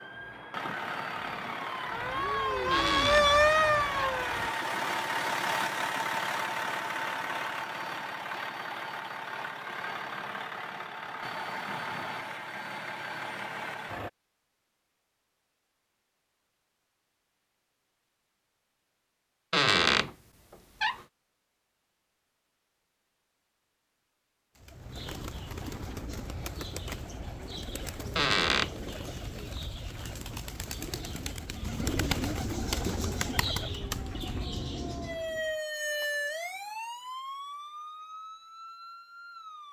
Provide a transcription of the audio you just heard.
(no speech)